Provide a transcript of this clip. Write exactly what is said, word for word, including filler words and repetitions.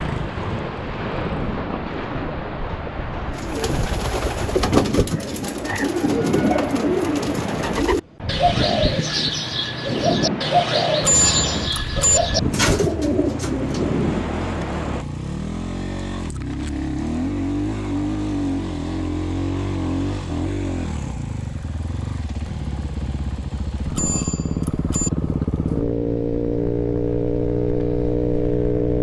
(no speech)